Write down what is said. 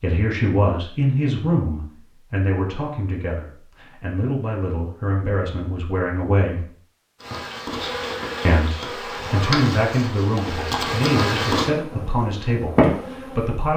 Yet here she was, in his room, and they were talking together, and little by little her embarrassment was wearing away. And turning back into the room, Mavis was set upon his table, but the pile